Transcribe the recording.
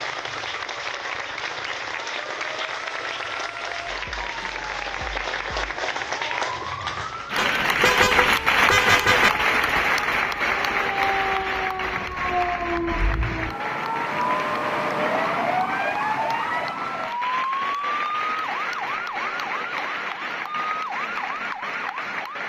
(no speech)